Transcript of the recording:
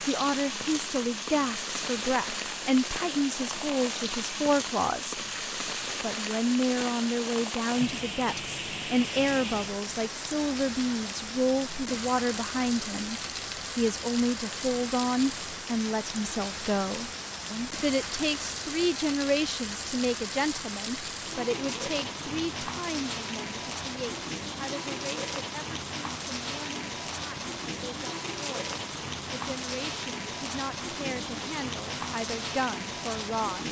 The otter hastily gasps for breath and tightens his holes with his foreclaws. But when they are on their way down to the depths, and air bubbles like silver beads roll through the water behind him, he has only to hold on and let himself go. That it takes 3 generations to make a gentleman, but it would take 3 times as many to create out of a race that ever since the morning of time has lived on the forest, a generation that did not care to handle either gun or rod.